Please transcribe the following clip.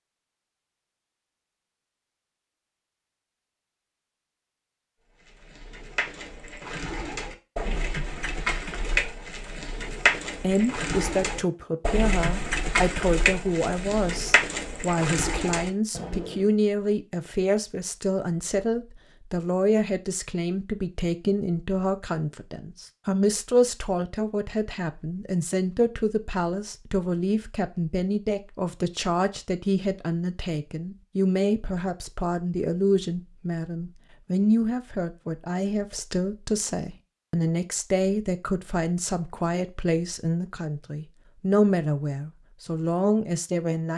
And with that to prepare her, I told her who I was. While his client's pecuniary affairs were still unsettled, the lawyer had disclaimed to be taken into her confidence. Her mistress told her what had happened and sent her to the palace to relieve Captain Bennydeck of the charge that he had undertaken. You may perhaps pardon the allusion, madam, when you have heard what I have still to say. And the next day they could find some quiet place in the country, no matter where, so long as they were not